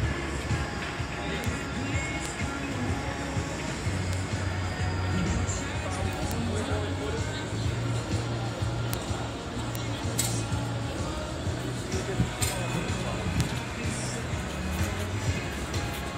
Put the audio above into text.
(no speech)